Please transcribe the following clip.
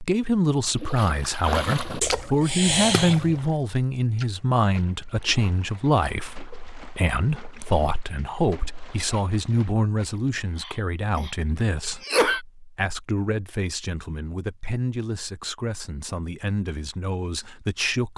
gave him little surprise, however, for he had been revolving in his mind a change of life, and thought and hoped he saw his newborn resolutions carried out in this. Asked a red-faced gentleman with a pendulous excrescence on the end of his nose that shook